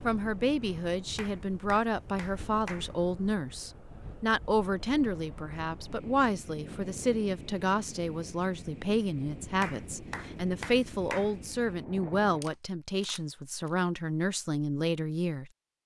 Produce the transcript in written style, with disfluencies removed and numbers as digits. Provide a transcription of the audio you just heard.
From her babyhood, she had been brought up by her father's old nurse. Not over-tenderly, perhaps, but wisely, for the city of Tagaste was largely pagan in its habits, and the faithful old servant knew well what temptations would surround her nursling in later years.